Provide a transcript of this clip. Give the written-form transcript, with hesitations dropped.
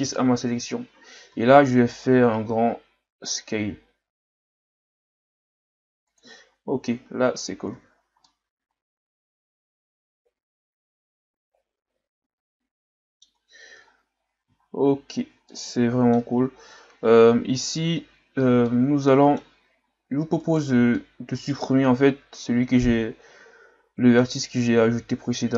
à ma sélection. Et là, je vais faire un grand scale. Ok, là, c'est cool. Ok, c'est vraiment cool. Ici, je vous propose de supprimer en fait celui que j'ai, le vertice que j'ai ajouté précédemment.